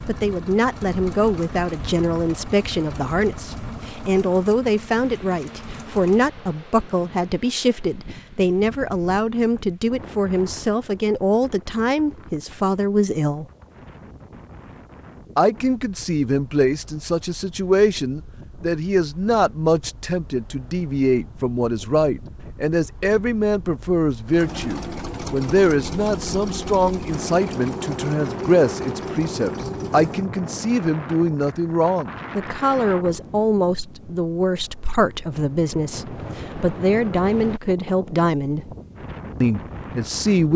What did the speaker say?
but they would not let him go without a general inspection of the harness. And although they found it right, for not a buckle had to be shifted, they never allowed him to do it for himself again all the time his father was ill. I can conceive him placed in such a situation that he is not much tempted to deviate from what is right, and as every man prefers virtue, when there is not some strong incitement to transgress its precepts, I can conceive him doing nothing wrong. The cholera was almost the worst part of the business, but there Diamond could help Diamond. And see